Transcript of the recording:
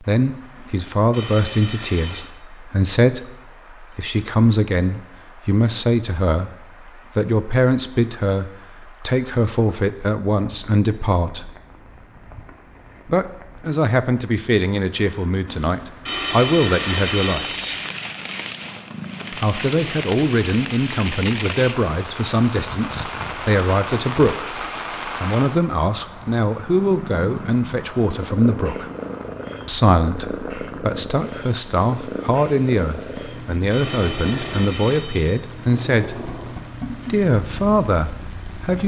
Then his father burst into tears and said, "If she comes again, you must say to her that your parents bid her take her forfeit at once and depart. But as I happen to be feeling in a cheerful mood tonight, I will let you have your life." After they had all ridden in company with their brides for some distance, they arrived at a brook, and one of them asked, "Now who will go and fetch water from the brook?" Silent, but stuck her staff hard in the earth, and the earth opened, and the boy appeared and said, "Dear father, have